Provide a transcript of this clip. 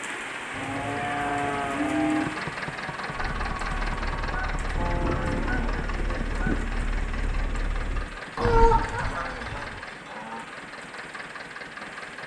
(no speech)